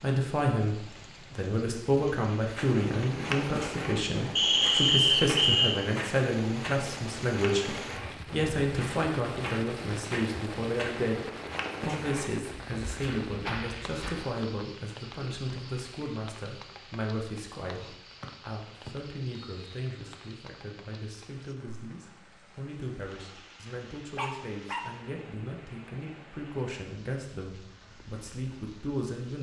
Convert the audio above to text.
I defy him. Then will is overcome by fury and intoxication, took his fist to heaven and said in blasphemous language, "Yes, I defy God to turn off my slaves before they are dead." All this is as assailable and as justifiable as the punishment of the schoolmaster, my worthy squire. Out of 30 Negroes dangerously affected by this fatal disease, only 2 perished, as men torture their slaves, and yet do not take any precaution against them, but sleep with doors and windows.